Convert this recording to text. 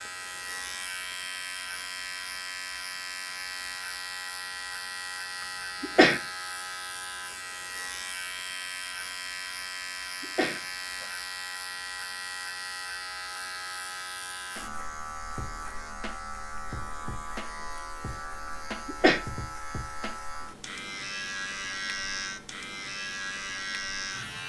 (no speech)